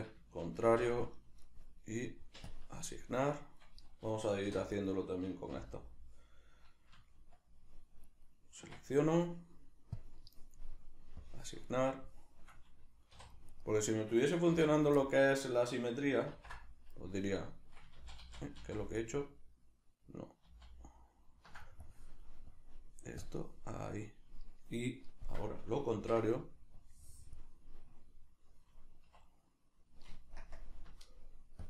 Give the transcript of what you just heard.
contrario y asignar. Vamos a ir haciéndolo también con esto. Selecciono, asignar, porque si me estuviese funcionando lo que es la simetría, os diría, ¿qué es lo que he hecho? No. Esto, ahí. Y ahora lo contrario.